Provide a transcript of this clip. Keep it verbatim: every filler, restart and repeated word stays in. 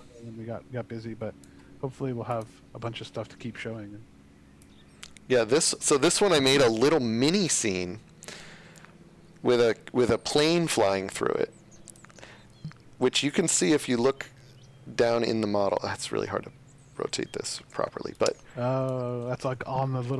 and then we got got busy, but hopefully we'll have a bunch of stuff to keep showing. Yeah, this so this one I made a little mini scene with a with a plane flying through it, which you can see if you look down in the model. That's really hard to rotate this properly, but oh, that's like on the little